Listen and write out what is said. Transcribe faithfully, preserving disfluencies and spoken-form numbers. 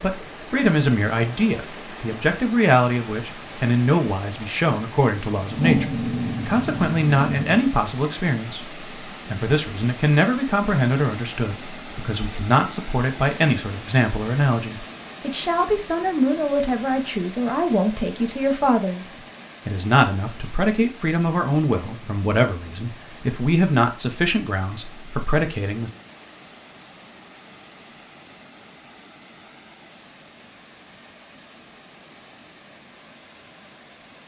But freedom is a mere idea, the objective reality of which can in no wise be shown according to laws of nature, and consequently not in any possible experience. And for this reason it can never be comprehended or understood, because we cannot support it by any sort of example or analogy. It shall be sun or moon or whatever I choose, or I won't take you to your fathers. It is not enough to predicate freedom of our own will, from whatever reason, if we have not sufficient grounds for predicating the